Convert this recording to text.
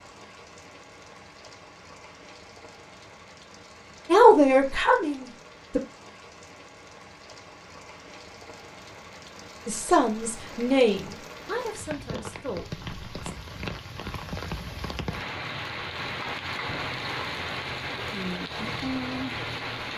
Now they are coming. The son's name. I have sometimes thought.